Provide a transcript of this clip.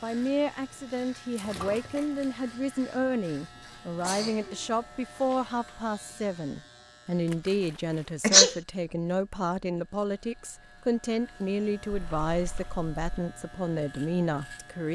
By mere accident, he had wakened and had risen early, arriving at the shop before 7:30. And indeed, Janitor Soph had taken no part in the politics, content merely to advise the combatants upon their demeanour.